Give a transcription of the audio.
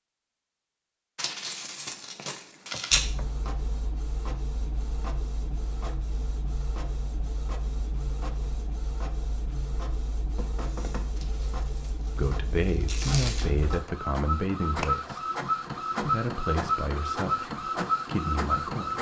Go to bathe. Do not bathe at the common bathing place. Get a place by yourself. Give me my coin.